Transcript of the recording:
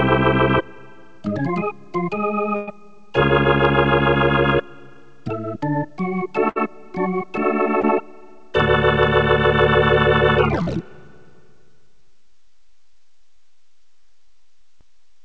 (no speech)